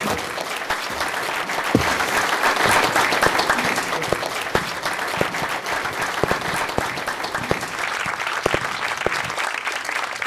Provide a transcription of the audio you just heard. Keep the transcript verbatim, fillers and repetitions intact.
(no speech)